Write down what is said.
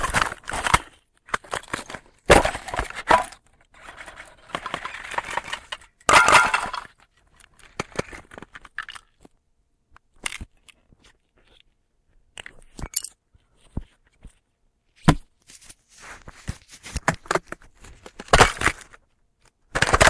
(no speech)